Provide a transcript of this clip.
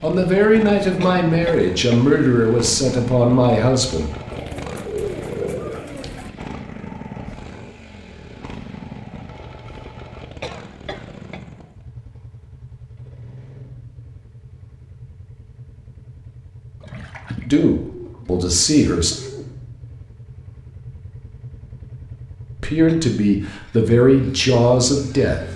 On the very night of my marriage, a murderer was set upon my husband. To see her appeared to be the very jaws of death.